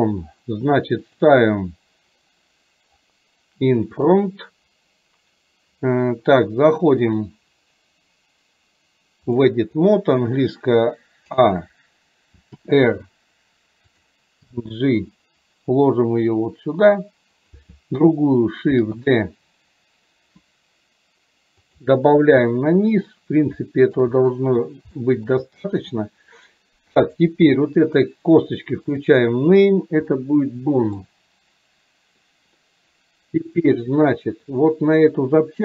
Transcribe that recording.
Значит, ставим in prompt. Так, заходим в edit mode, английское A, R, G, ложим ее вот сюда, другую Shift D, добавляем на низ, в принципе этого должно быть достаточно. Так, теперь вот этой косточки включаем name, это будет бонус. Теперь, значит, вот на эту запчасть